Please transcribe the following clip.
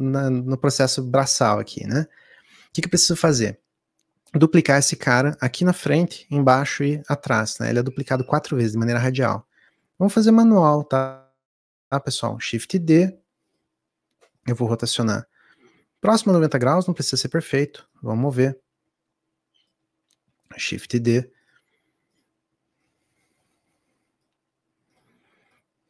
no processo braçal aqui, né? O que eu preciso fazer? Duplicar esse cara aqui na frente, embaixo e atrás, né? Ele é duplicado 4 vezes de maneira radial. Vamos fazer manual, tá, pessoal? Shift D. Eu vou rotacionar. Próximo a 90 graus, não precisa ser perfeito. Vamos mover. Shift D.